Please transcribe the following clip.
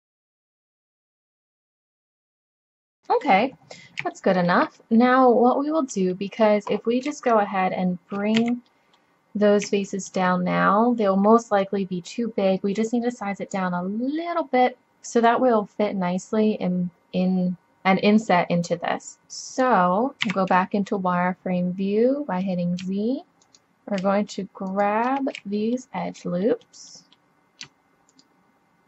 Okay, that's good enough. Now what we will do, because if we just go ahead and bring those faces down now, they'll most likely be too big. We just need to size it down a little bit so that will fit nicely and inset into this. So we'll go back into wireframe view by hitting Z. We're going to grab these edge loops.